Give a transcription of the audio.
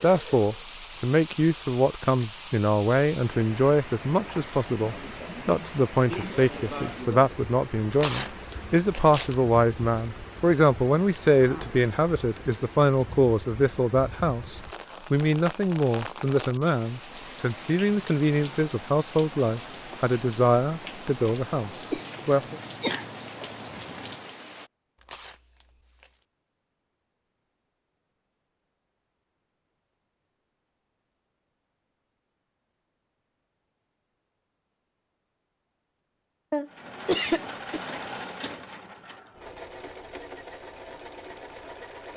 Therefore, to make use of what comes in our way and to enjoy it as much as possible, not to the point of satiety, for that would not be enjoyment, is the part of a wise man. For example, when we say that to be inhabited is the final cause of this or that house, we mean nothing more than that a man, conceiving the conveniences of household life, had a desire to build a house. Wherefore,